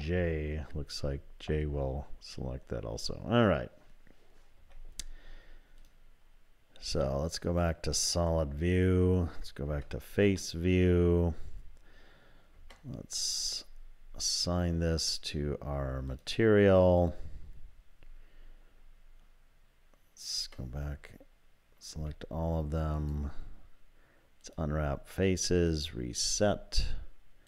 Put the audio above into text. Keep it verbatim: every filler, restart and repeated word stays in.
J, looks like J will select that also. All right. So let's go back to solid view. Let's go back to face view. Let's assign this to our material. Let's go back, select all of them. Let's unwrap faces, reset.